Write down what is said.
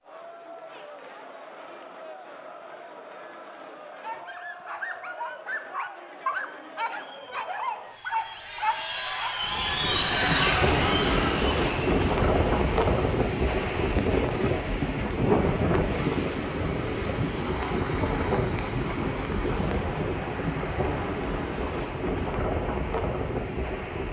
(no speech)